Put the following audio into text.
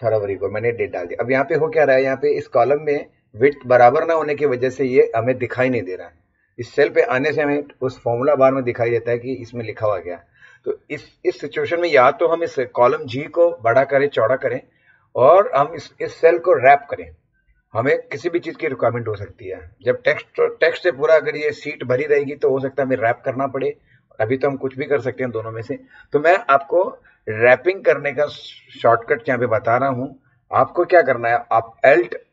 फरवरी को मैंने डेट डाल दिया। अब यहाँ पे हो क्या रहा है, यहाँ पे इस कॉलम में विड्थ बराबर ना होने की वजह से ये हमें दिखाई नहीं दे रहा है। इस सेल पे आने से हमें उस फॉर्मूला बार में दिखाई देता है कि इसमें लिखा हुआ गया। तो इस सिचुएशन में या तो हम इस कॉलम जी को बड़ा करें, चौड़ा करें, और हम इस सेल को रैप करें। हमें किसी भी चीज की रिक्वायरमेंट हो सकती है। जब टेक्स्ट से पूरा अगर ये सीट भरी रहेगी तो हो सकता है हमें रैप करना पड़े। अभी तो हम कुछ भी कर सकते हैं दोनों में से। तो मैं आपको रैपिंग करने का शॉर्टकट यहाँ पे बता रहा हूँ। आपको क्या करना है, आप Alt